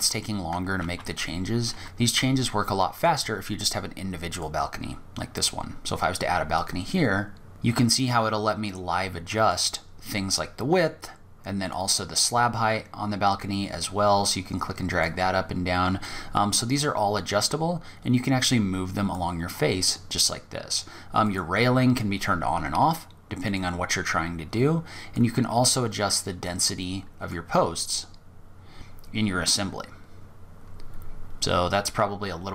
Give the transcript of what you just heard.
it's taking longer to make the changes. These changes work a lot faster if you just have an individual balcony like this one. So if I was to add a balcony here, you can see how it'll let me live adjust things like the width and then also the slab height on the balcony as well. So you can click and drag that up and down. So these are all adjustable, and you can actually move them along your face just like this. Your railing can be turned on and off depending on what you're trying to do. And you can also adjust the density of your posts in your assembly. So that's probably a little